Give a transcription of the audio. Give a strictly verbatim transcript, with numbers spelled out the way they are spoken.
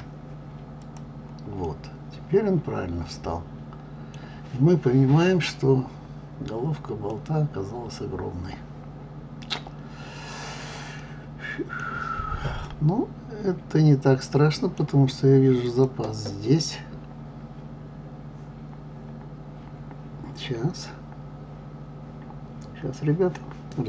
Вот. Теперь он правильно встал. И мы понимаем, что головка болта оказалась огромной. Ну, это не так страшно, потому что я вижу запас здесь. Сейчас. Сейчас, ребята.